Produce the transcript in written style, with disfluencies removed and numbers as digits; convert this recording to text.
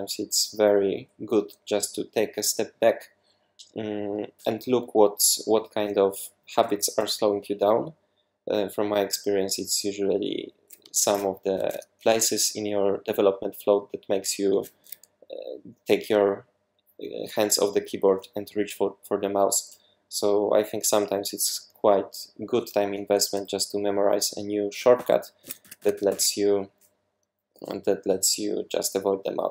It's very good just to take a step back and look what kind of habits are slowing you down. From my experience, it's usually some of the places in your development flow that makes you take your hands off the keyboard and reach for the mouse. So I think sometimes it's quite good time investment just to memorize a new shortcut that lets you just avoid the mouse.